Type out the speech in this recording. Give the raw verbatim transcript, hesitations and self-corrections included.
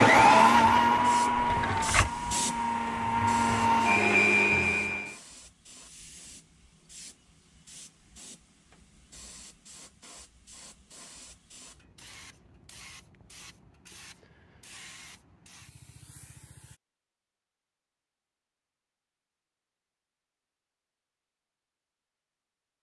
(no speech)